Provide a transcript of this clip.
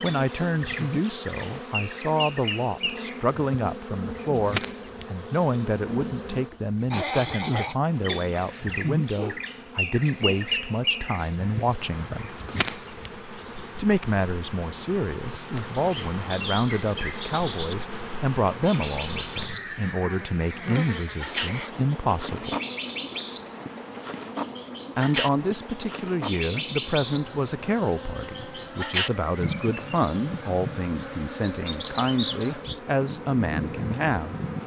When I turned to do so, I saw the lot struggling up from the floor, and knowing that it wouldn't take them many seconds to find their way out through the window, I didn't waste much time in watching them. To make matters more serious, Baldwin had rounded up his cowboys and brought them along with him in order to make any resistance impossible. And on this particular year, the present was a carol party, which is about as good fun, all things consenting kindly, as a man can have.